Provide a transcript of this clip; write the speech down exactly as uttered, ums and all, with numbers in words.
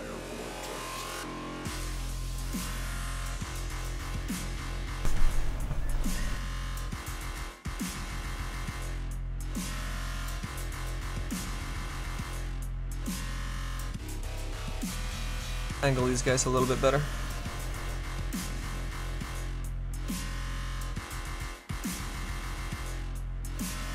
Angle these guys a little bit better.